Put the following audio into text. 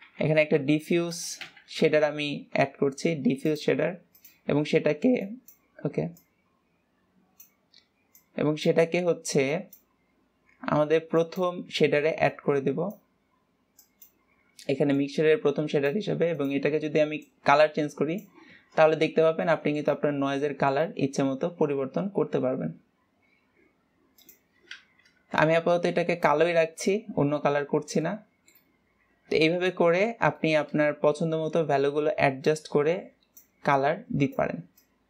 এখানে একটা ডিফিউজ শেডার আমি অ্যাড করছি, ডিফিউজ শেডার, এবং সেটাকে ওকে, এবং সেটাকে হচ্ছে আমাদের প্রথম শেডারে অ্যাড করে দেব এখানে মিক্সচারের প্রথম শেডার হিসেবে। এবং এটাকে যদি আমি কালার চেঞ্জ করি তাহলে দেখতে পাবেন আপনি কিন্তু আপনার নয়েজের কালার ইচ্ছে মতো পরিবর্তন করতে পারবেন। আমি আপাতত এটাকে কালোই রাখছি, অন্য কালার করছি না। তো এইভাবে করে আপনি আপনার পছন্দ মতো ভ্যালুগুলো অ্যাডজাস্ট করে কালার দিতে পারেন।